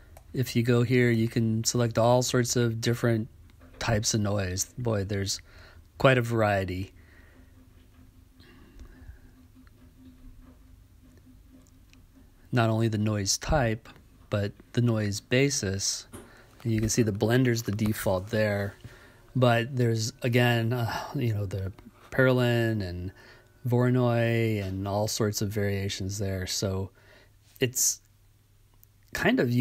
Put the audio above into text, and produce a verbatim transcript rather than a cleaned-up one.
If you go here, you can select all sorts of different types of noise. Boy, there's quite a variety. Not only the noise type, but the noise basis. And you can see the blender's the default there, but there's again, uh, you know, the Perlin and Voronoi and all sorts of variations there. So it's kind of